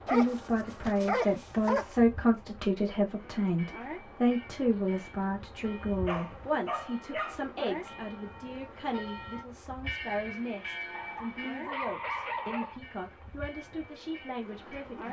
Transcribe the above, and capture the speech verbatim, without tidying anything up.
and moved by the praise that those so constituted have obtained, they too will aspire to true glory. Once he took some eggs out of a dear, cunning little song sparrow's nest and blew the yolks. Then the peacock, who understood the sheep language perfectly,